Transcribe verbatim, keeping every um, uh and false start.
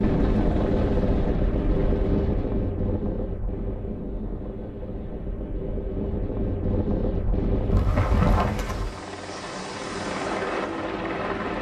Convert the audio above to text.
(no speech)